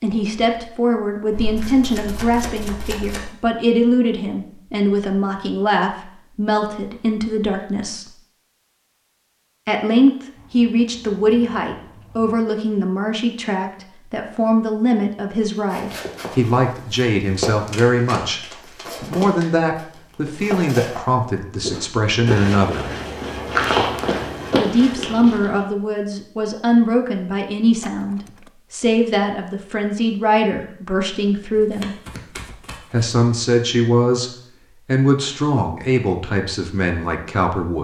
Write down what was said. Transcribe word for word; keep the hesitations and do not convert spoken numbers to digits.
and he stepped forward with the intention of grasping the figure, but it eluded him, and with a mocking laugh, melted into the darkness. At length he reached the woody height, overlooking the marshy tract that formed the limit of his ride. He liked Jade himself very much. More than that, the feeling that prompted this expression in another. The deep slumber of the woods was unbroken by any sound, save that of the frenzied rider bursting through them. As some said she was, and would strong, able types of men like Cowper would.